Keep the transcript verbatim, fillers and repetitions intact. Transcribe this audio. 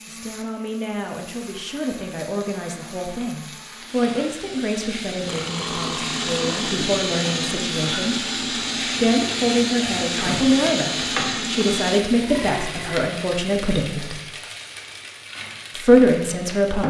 It's down on me now, and she'll be sure to think I organized the whole thing. For an instant, Grace was better taking the honest before learning the situation. Then, holding her head a trifle more erect, she decided to make the best of her unfortunate predicament. Further incensed her opponent.